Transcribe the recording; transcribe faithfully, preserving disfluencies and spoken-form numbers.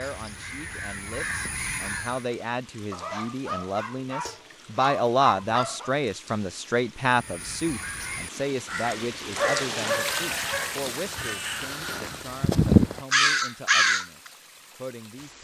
on cheek and lips, and how they add to his beauty and loveliness. By Allah, thou strayest from the straight path of sooth, and sayest that which is other than the truth. For whispers change the charms of the comely into ugliness. Quoting these